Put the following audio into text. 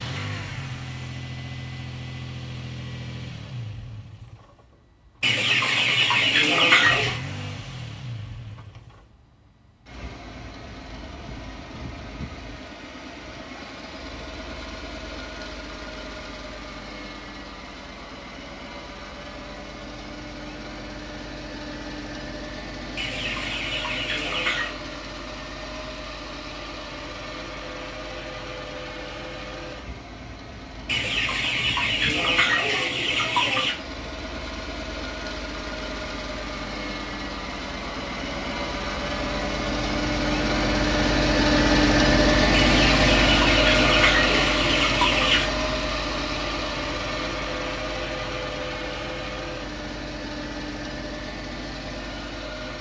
(no speech)